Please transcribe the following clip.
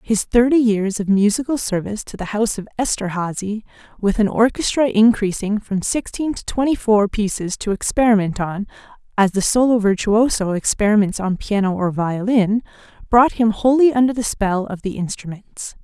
His 30 years of musical service to the House of Esterházy, with an orchestra increasing from 16 to 24 pieces to experiment on, as the solo virtuoso experiments on piano or violin, brought him wholly under the spell of the instruments.